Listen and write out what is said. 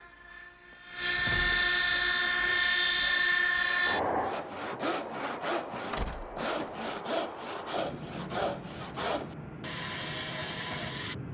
(no speech)